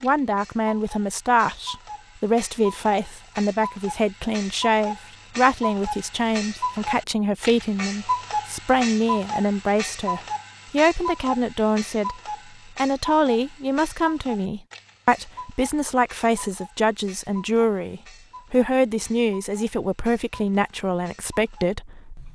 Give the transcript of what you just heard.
One dark man with a moustache, the rest of his face and the back of his head clean shaved, rattling with his chains and catching her feet in them, sprang near and embraced her. He opened the cabinet door and said, "Anatoly, you must come to me." Bright, business-like faces of judges and jury, who heard this news as if it were perfectly natural and expected,